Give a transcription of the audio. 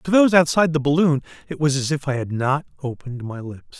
To those outside the balloon, it was as if I had not opened my lips.